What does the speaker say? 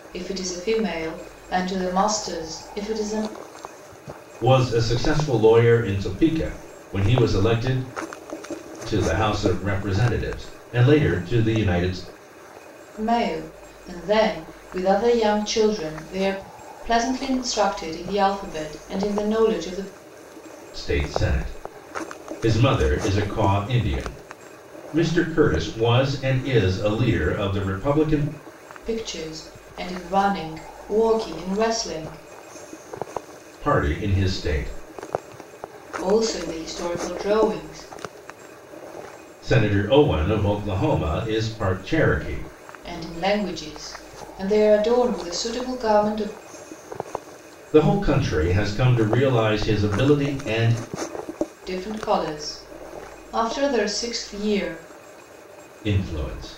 if it is a female, and to the masters if it is a... Was a successful lawyer in Topeka when he was elected to the House of Representatives and later to the United States. Male, and then, with other young children, they are pleasantly instructed in the alphabet and in the knowledge of the State Senate. His mother is a Kaw Indian. Mr. Curtis was and is a leader of the Republican pictures and in running, walking, and wrestling party in his state. Also in the historical drawings. Senator Owen of Oklahoma is part Cherokee. And in languages, and they are adorned with a suitable garment of... The whole country has come to realize his ability and different colors. After their 6th year influence.